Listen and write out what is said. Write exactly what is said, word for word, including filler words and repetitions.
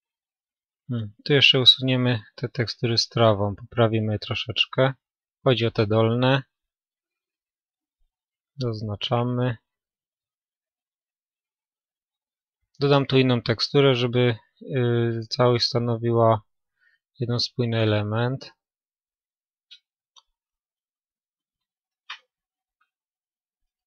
Hmm, tu jeszcze usuniemy te tekstury z trawą, poprawimy je troszeczkę. Chodzi o te dolne. Zaznaczamy. Dodam tu inną teksturę, żeby yy, całość stanowiła jeden spójny element.